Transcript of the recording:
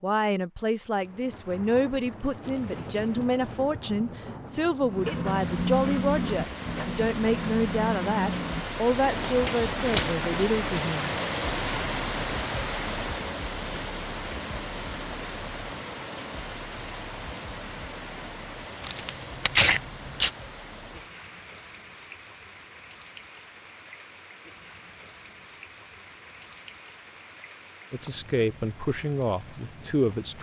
Why, in a place like this, where nobody puts in but gentlemen of fortune, silver would fly the Jolly Roger, so don't make no doubt of that. All that silver said was a riddle to him. Its escape and pushing off with 2 of its